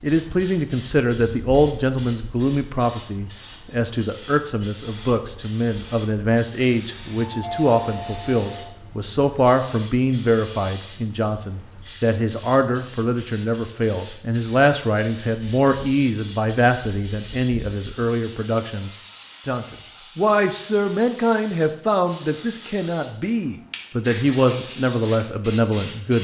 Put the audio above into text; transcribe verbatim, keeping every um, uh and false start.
It is pleasing to consider that the old gentleman's gloomy prophecy as to the irksomeness of books to men of an advanced age, which is too often fulfilled, was so far from being verified in Johnson that his ardor for literature never failed, and his last writings had more ease and vivacity than any of his earlier productions. Johnson: Why, sir, mankind have found that this cannot be. But that he was nevertheless a benevolent, good